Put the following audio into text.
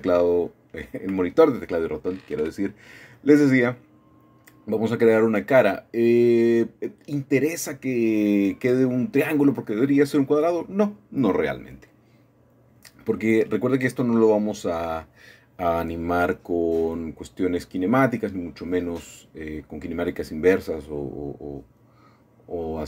teclado, el monitor de teclado y ratón, quiero decir. Les decía, vamos a crear una cara. ¿Interesa que quede un triángulo porque debería ser un cuadrado? No, no realmente. Porque recuerda que esto no lo vamos a animar con cuestiones kinemáticas, ni mucho menos con kinemáticas inversas o